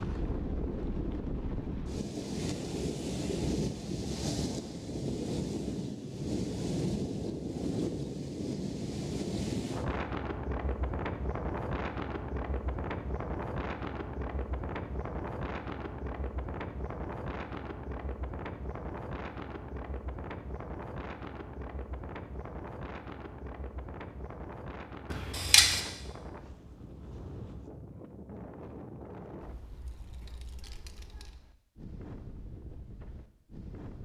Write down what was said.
(no speech)